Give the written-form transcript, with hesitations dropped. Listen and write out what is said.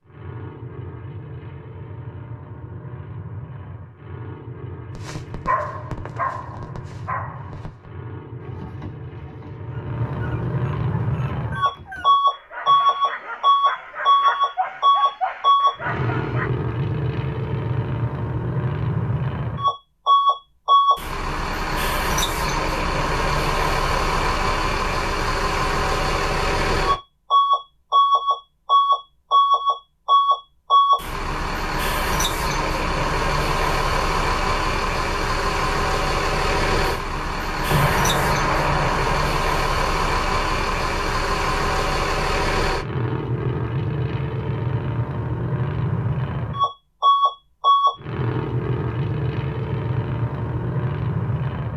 (no speech)